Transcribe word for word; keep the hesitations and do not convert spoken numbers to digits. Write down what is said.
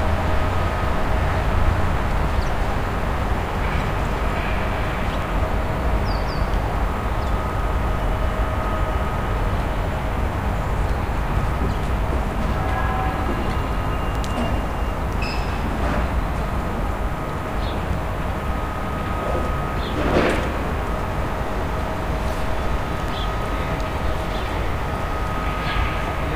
(no speech)